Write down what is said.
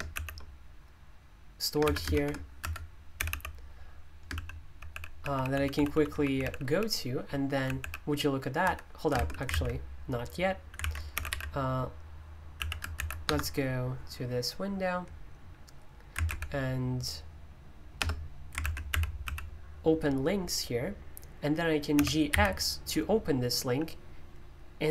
stored here that I can quickly go to, and then would you look at that? Hold up, actually not yet. Let's go to this window and open links here, and then I can GX to open this link